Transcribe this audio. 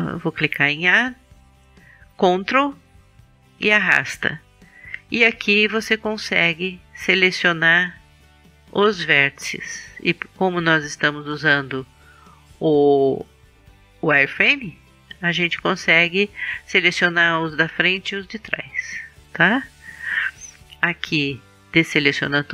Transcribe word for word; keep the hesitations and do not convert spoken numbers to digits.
Eu vou clicar em A, Ctrl e arrasta. E aqui você consegue selecionar os vértices. E como nós estamos usando o, o wireframe, a gente consegue selecionar os da frente e os de trás, tá? Aqui, desselecionando